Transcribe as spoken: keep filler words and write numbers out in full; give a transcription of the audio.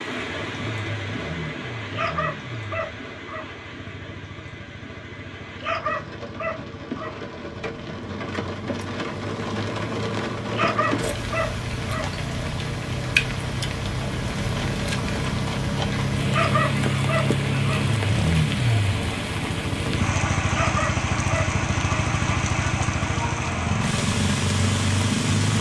(no speech)